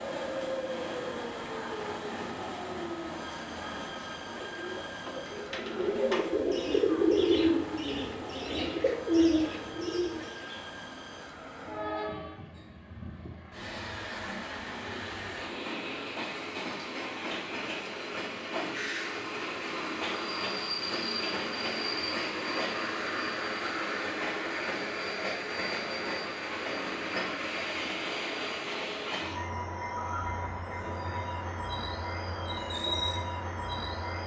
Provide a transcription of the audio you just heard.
(no speech)